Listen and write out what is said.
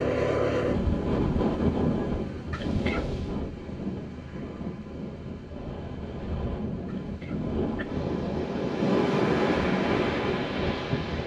(no speech)